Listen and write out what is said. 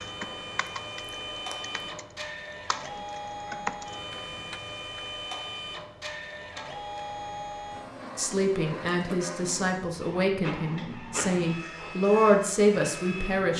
Sleeping, and his disciples awakened him, saying, "Lord, save us, we perish."